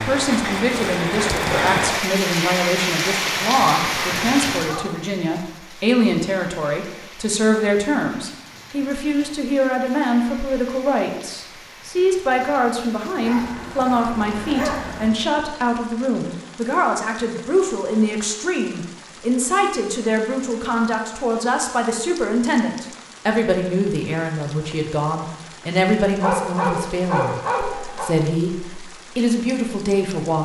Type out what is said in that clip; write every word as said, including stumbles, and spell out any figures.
Persons convicted in the district for acts committed in violation of district law were transported to Virginia, alien territory, to serve their terms. He refused to hear our demand for political rights. Seized by guards from behind, flung off my feet, and shot out of the room. The guards acted brutal in the extreme, incited to their brutal conduct towards us by the superintendent. Everybody knew the errand on which he had gone, and everybody must know his failure. Said he, "It is a beautiful day for walking.